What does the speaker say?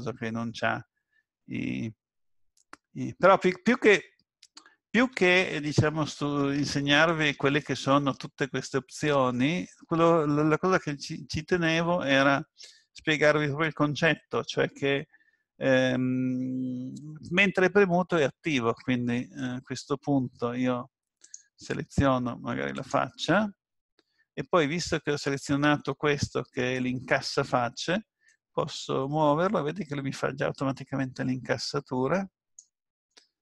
cosa che non c'ha. Però più che diciamo insegnarvi quelle che sono tutte queste opzioni, la cosa che ci tenevo era spiegarvi proprio il concetto, cioè che mentre è premuto è attivo, quindi a questo punto io seleziono magari la faccia e poi, visto che ho selezionato questo che è l'incassafacce, posso muoverlo, vedi che lui mi fa già automaticamente l'incassatura.